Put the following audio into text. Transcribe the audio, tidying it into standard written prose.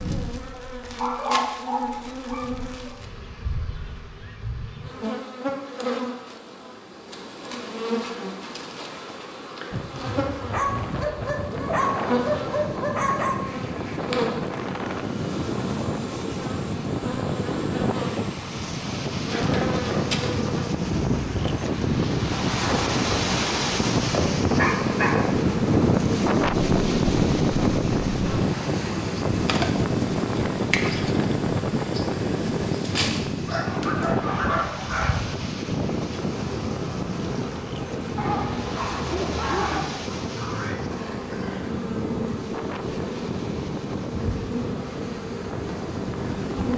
(no speech)